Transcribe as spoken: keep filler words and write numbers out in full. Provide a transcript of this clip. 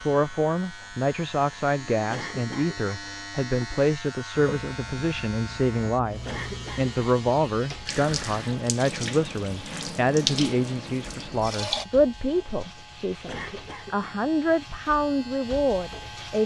Chloroform, nitrous oxide gas, and ether had been placed at the service of the physician in saving lives, and the revolver, gun cotton, and nitroglycerin added to the agencies for slaughter. Good people, she said. A hundred pounds reward. A